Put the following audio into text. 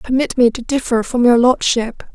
permit me to differ from your lordship.